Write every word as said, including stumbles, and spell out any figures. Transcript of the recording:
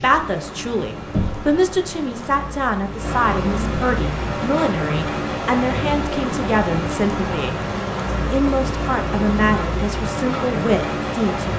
Bathos, truly! But Mr. Chinney sat down at the side of Miss Purdy, millinery, and their hands came together in sympathy. The inmost heart of the matter was her simple wit seemed to